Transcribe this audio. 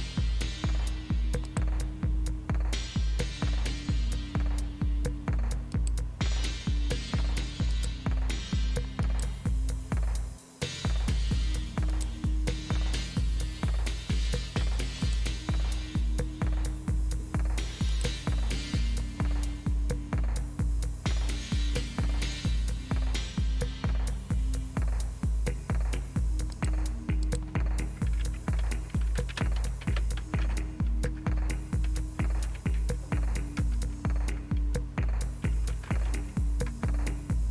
(no speech)